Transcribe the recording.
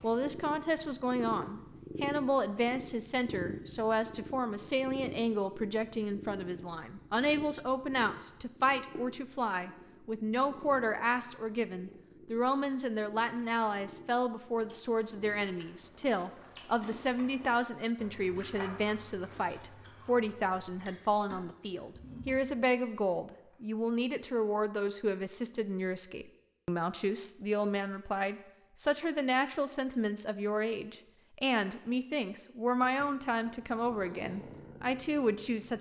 While this contest was going on, Hannibal advanced his center so as to form a salient angle projecting in front of his line. Unable to open out, to fight, or to fly, with no quarter asked or given, the Romans and their Latin allies fell before the swords of their enemies, till, of the 70,000 infantry which had advanced to the fight, 40,000 had fallen on the field. Here is a bag of gold. You will need it to reward those who have assisted in your escape. Malchus, the old man replied, such are the natural sentiments of your age, and, methinks, were my own time to come over again, I too would choose such